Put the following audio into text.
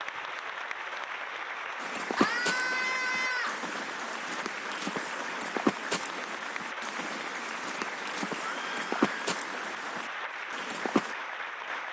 (no speech)